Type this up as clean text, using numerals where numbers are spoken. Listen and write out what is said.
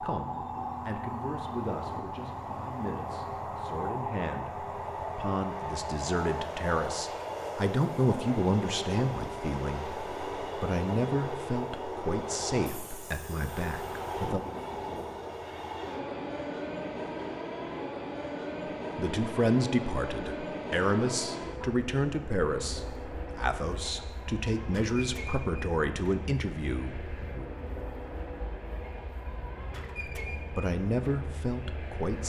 Come and converse with us for just 5 minutes, sword in hand, upon this deserted terrace. I don't know if you will understand my feeling, but I never felt quite safe at my back with The two friends departed, Aramis to return to Paris, Athos to take measures preparatory to an interview. But I never felt quite